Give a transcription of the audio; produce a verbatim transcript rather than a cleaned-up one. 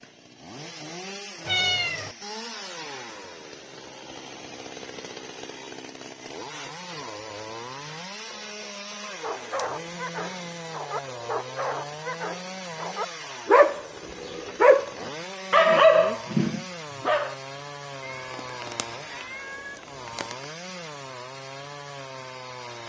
(no speech)